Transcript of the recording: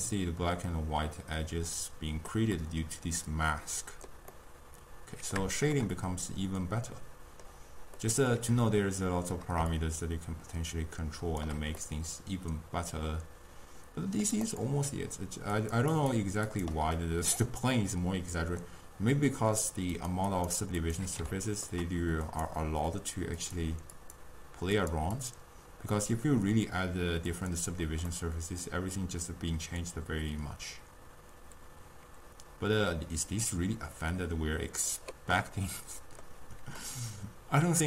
see the black and white edges being created due to this mask. Okay, so shading becomes even better. Just to know, there's a lot of parameters that you can potentially control and make things even better. But this is almost it. I don't know exactly why the plane is more exaggerated. Maybe because the amount of subdivision surfaces they do are allowed to actually play around. Because if you really add the different subdivision surfaces, everything just being changed very much. But is this really a fan that we're expecting? I don't think